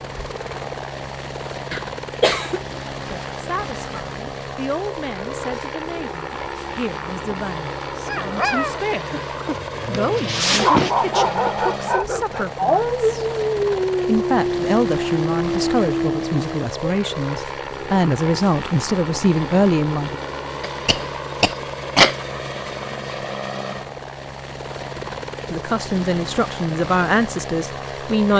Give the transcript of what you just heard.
Satisfied, the old man said to the maiden, "Here is the bunnies, and to spare. Go now into the kitchen and cook some supper for us." In fact, the elder Schumann discouraged Robert's musical aspirations, and as a result, instead of receiving early in life the customs and instructions of our ancestors, we